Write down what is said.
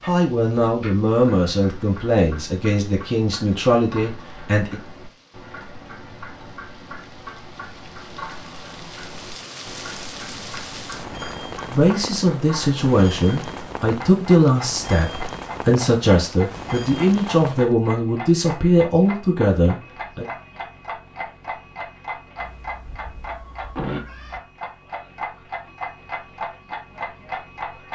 Taiwan loudly murmurs and complains against the king's neutrality and basis of this situation, I took the last step and suggested that the image of the woman would disappear altogether.